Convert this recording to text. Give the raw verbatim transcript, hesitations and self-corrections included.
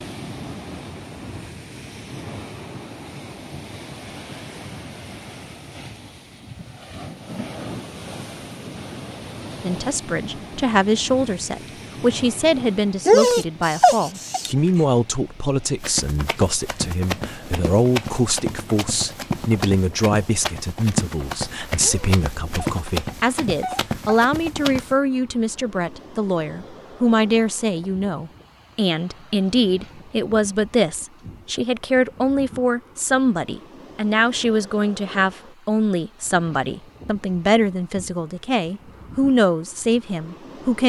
Then Testbridge to have his shoulder set, which he said had been dislocated by a fall. He meanwhile talked politics and gossip to him with her old caustic force, nibbling a dry biscuit at intervals and sipping a cup of coffee. As it is, allow me to refer you to Mister Brett, the lawyer, whom I dare say you know. And, indeed, it was but this. She had cared only for somebody, and now she was going to have only somebody, something better than physical decay. Who knows, save him, who can